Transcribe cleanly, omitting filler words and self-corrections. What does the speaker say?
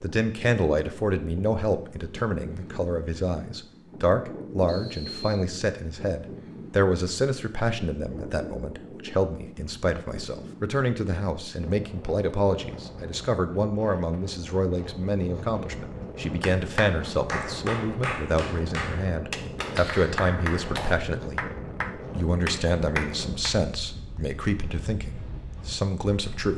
The dim candlelight afforded me no help in determining the color of his eyes. Dark, large, and finely set in his head. There was a sinister passion in them at that moment, which held me in spite of myself. Returning to the house and making polite apologies, I discovered one more among Mrs. Roylake's many accomplishments. She began to fan herself with a slow movement without raising her hand. After a time, he whispered passionately, "You understand, I mean, some sense may creep into thinking, some glimpse of truth.